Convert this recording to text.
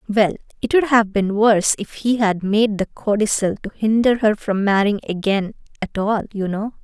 Well, it would have been worse if he had made the codicil to hinder her from marrying again at all,